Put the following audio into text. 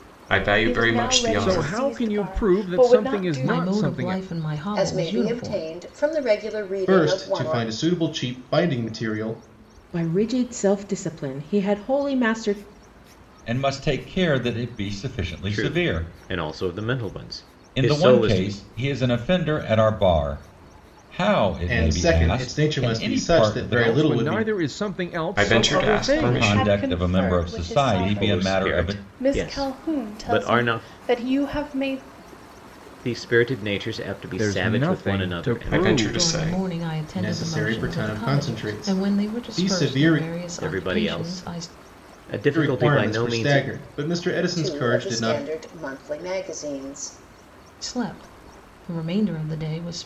I value very much the honor. So how can you prove that something is not something as may be obtained from the regular reading First, to find a suitable cheap binding material. By rigid self-discipline, he had wholly mastered... And must take care that it be sufficiently severe. And also of the mental ones. In the one case, he is an offender at our bar. How, it may be second, asked, its nature must be such that very little would be... Neither is something else. I venture to ask permission. The conduct of a member of society be a matter of... Miss Calhoun tells me that you have made... These spirited natures have to be savage with one another. I venture to say, necessary per ton of concentrates. And when they were these severe... Everybody else. A difficulty by no means... staggered, but Mr. Edison's courage did not... Standard monthly magazines. Slept. The remainder of the day was